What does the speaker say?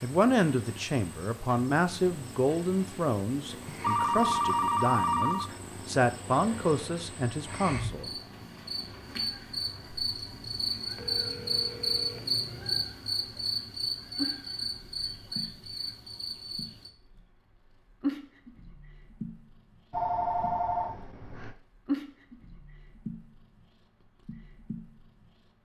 At one end of the chamber, upon massive golden thrones encrusted with diamonds, sat Bang Kosis and his consort.